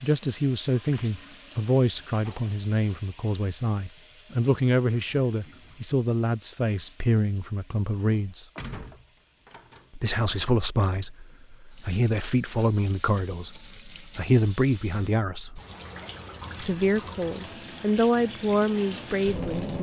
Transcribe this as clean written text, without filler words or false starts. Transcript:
Just as he was so thinking, a voice cried upon his name from the causeway side, and looking over his shoulder, he saw the lad's face peering from a clump of reeds. "This house is full of spies. I hear their feet follow me in the corridors. I hear them breathe behind the arras." Severe cold, and though I bore me bravely,